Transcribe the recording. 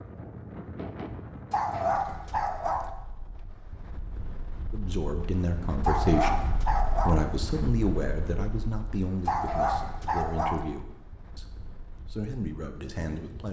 Absorbed in their conversation, when I was suddenly aware that I was not the only witness of their interview. Sir Henry rubbed his hands with pleasure.